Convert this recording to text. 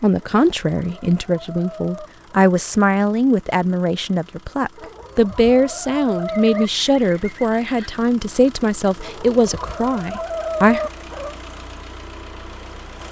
"On the contrary," interrupted Wingfold, "I was smiling with admiration of your pluck." "The bare sound made me shudder before I had time to say to myself it was a cry.